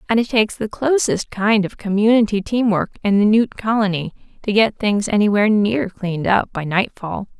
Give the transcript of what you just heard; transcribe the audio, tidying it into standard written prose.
and it takes the closest kind of community teamwork in the newt colony to get things anywhere near cleaned up by nightfall.